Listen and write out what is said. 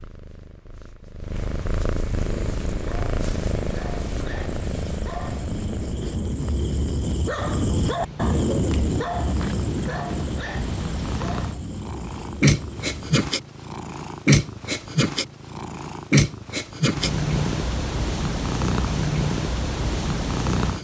(no speech)